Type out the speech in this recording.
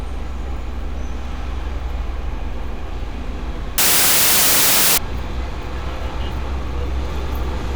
(no speech)